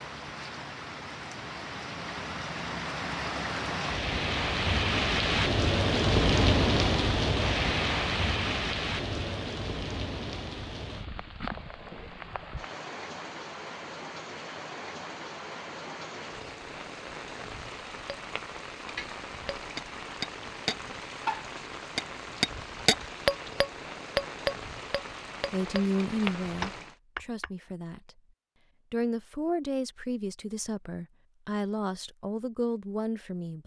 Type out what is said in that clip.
Hating you in any way. Trust me for that. During the 4 days previous to the supper, I lost all the gold won for me